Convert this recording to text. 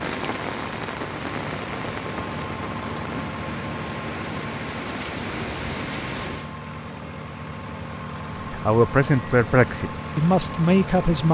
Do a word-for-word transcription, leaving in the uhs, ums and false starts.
Our present perplexity. He must make up his mind.